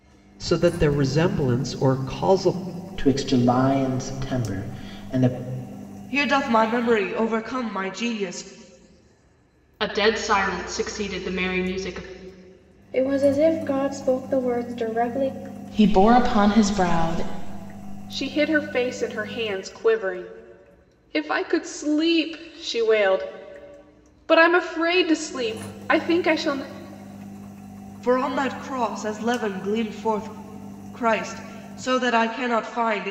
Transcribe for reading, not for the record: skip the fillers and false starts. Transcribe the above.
so that their resemblance or causal twixt July and September, and Here doth my memory overcome my genius. A dead silence succeeded the merry music. It was as if God spoke the words directly. He bore upon his brow. She hid her face in her hands, quivering. If I could sleep, she wailed. But I'm afraid to sleep. I think I shall. For on that cross, as leaven gleamed forth Christ, so that I cannot find